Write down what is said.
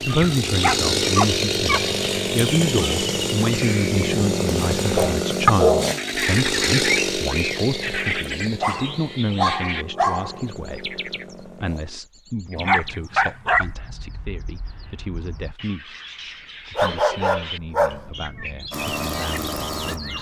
Composing for himself an innocent thing, he opened the door and went in with the assurance of a nice and quiet child. Thankfully, one forced the feeling that he did not know enough English to ask his way, unless one were to accept the fantastic theory that he was a deaf mute. It can be seen of an evening about there,